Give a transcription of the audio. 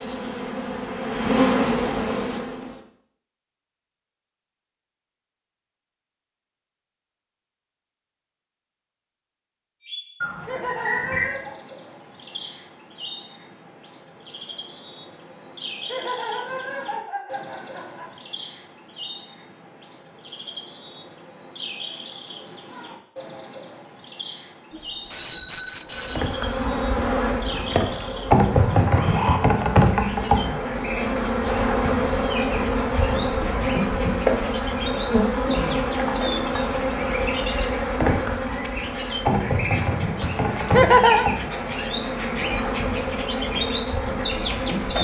(no speech)